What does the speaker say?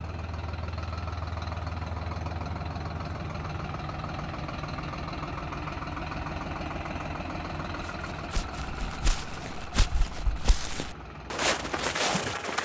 (no speech)